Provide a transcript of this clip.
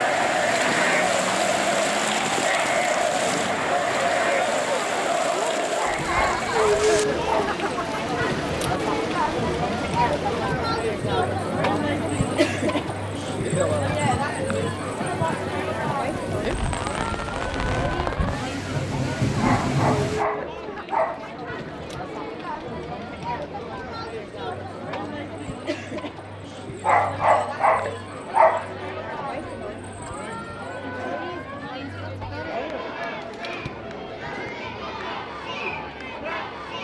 (no speech)